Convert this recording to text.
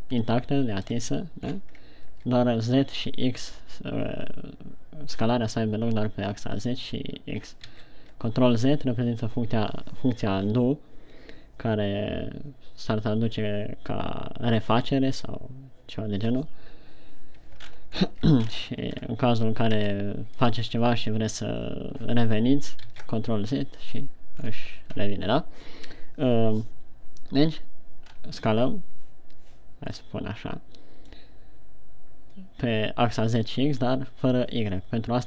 intactă, de atinsă, da? Doar Z și X, scalarea să aibă loc doar pe axa Z și X. Control Z reprezintă funcția do, care s-ar traduce ca refacere sau ceva de genul. Și în cazul în care faceți ceva și vreți să reveniți, Control Z și își revine, da? Deci, scalăm, hai să spun așa, pe axa Z și X, dar fără Y. Pentru asta